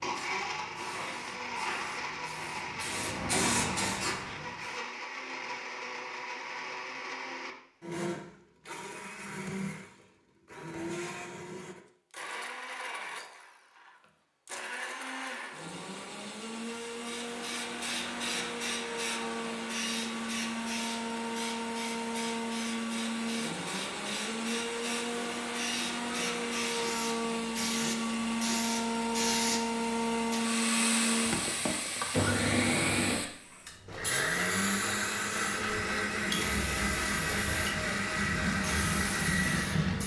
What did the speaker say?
(no speech)